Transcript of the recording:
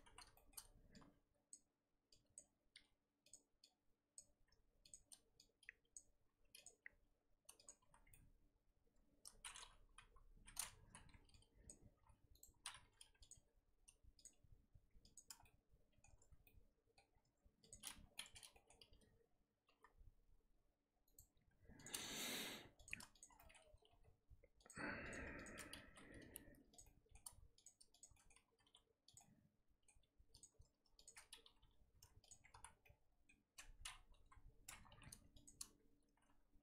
(no speech)